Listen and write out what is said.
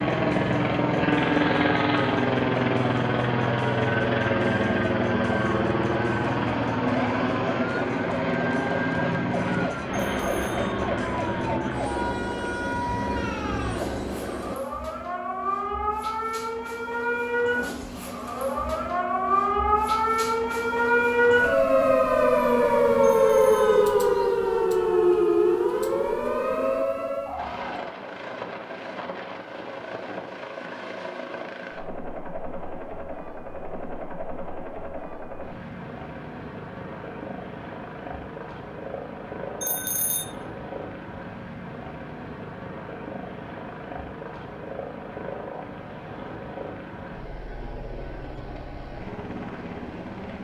(no speech)